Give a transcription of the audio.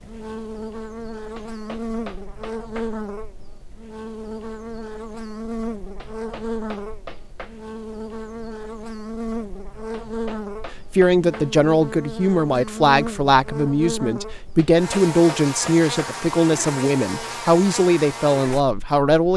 Fearing that the general good humor might flag for lack of amusement, began to indulge in sneers at the fickleness of women, how easily they fell in love, how readily